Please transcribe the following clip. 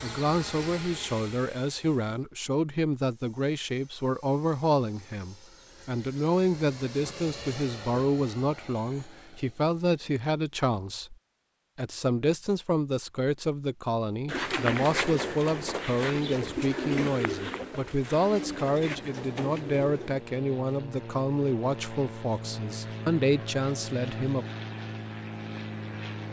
A glance over his shoulder as he ran showed him that the gray shapes were overhauling him, and knowing that the distance to his burrow was not long, he felt that he had a chance. At some distance from the skirts of the colony, the moss was full of scurrying and squeaking noises, but with all its courage it did not dare attack any one of the calmly watchful foxes. One day chance led him